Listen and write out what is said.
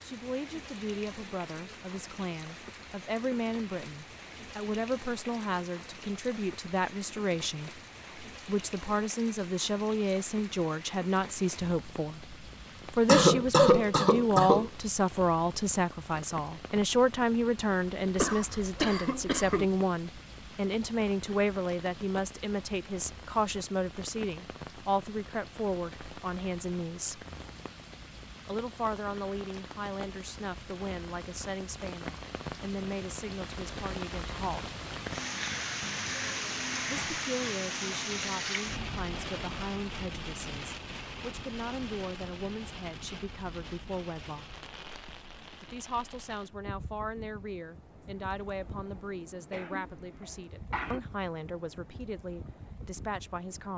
She believes it the duty of her brother, of his clan, of every man in Britain, at whatever personal hazard, to contribute to that restoration which the partisans of the Chevalier St. George had not ceased to hope for. For this she was prepared to do all, to suffer all, to sacrifice all. In a short time he returned, and dismissed his attendants, excepting one, and intimating to Waverley that he must imitate his cautious mode of proceeding. All three crept forward, on hands and knees. A little farther on, the leading Highlander snuffed the wind like a setting spanner, and then made a signal to his party again to halt. This peculiarity she adopted in compliance with the Highland prejudices, which could not endure that a woman's head should be covered before wedlock. But these hostile sounds were now far in their rear, and died away upon the breeze as they rapidly proceeded. The young Highlander was repeatedly dispatched by his comrades.